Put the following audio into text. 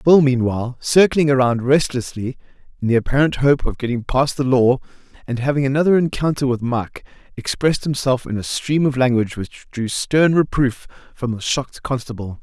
Bill, meanwhile, circling around restlessly in the apparent hope of getting past the law and having another encounter with Mike, expressed himself in a stream of language which drew stern reproof from the shocked constable.